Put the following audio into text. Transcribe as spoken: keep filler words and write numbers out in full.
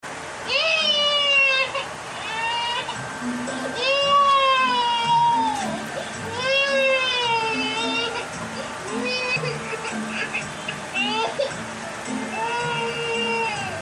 (no speech)